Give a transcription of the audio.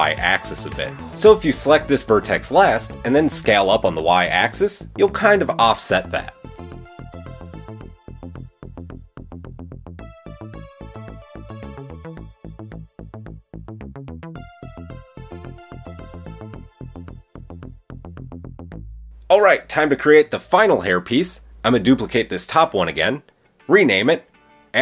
y-axis a bit. So if you select this vertex last, and then scale up on the y-axis, you'll kind of offset that. Alright, time to create the final hairpiece. I'm going to duplicate this top one again, rename it,